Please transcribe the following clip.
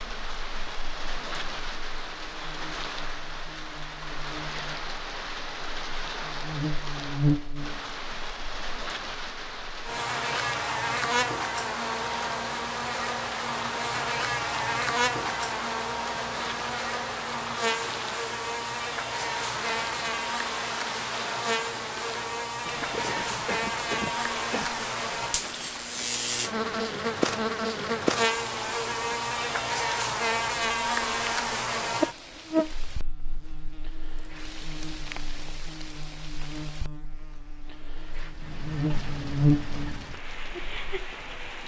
(no speech)